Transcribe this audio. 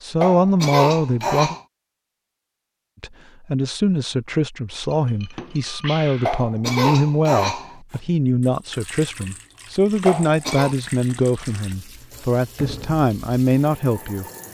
So on the morrow they brought him, and as soon as Sir Tristram saw him, he smiled upon him and knew him well, but he knew not Sir Tristram. So the good knight bade his men go from him, for at this time I may not help you.